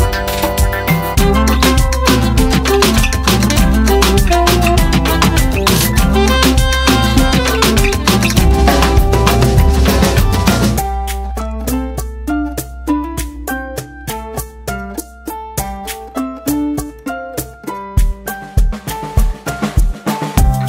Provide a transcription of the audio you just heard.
(no speech)